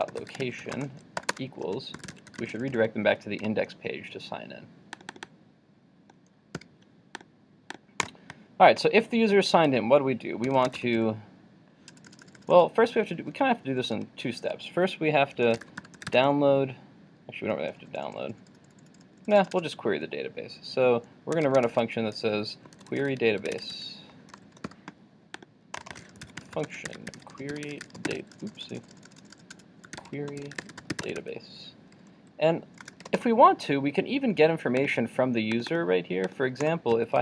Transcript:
location equals, we should redirect them back to the index page to sign in. Alright, so if the user is signed in, what do? We want to, well, first we kind of have to do this in 2 steps. First we have to download, actually we don't really have to download. Nah, we'll just query the database. So we're going to run a function that says query database. Function query database. And if we want to, we can even get information from the user right here. For example, if I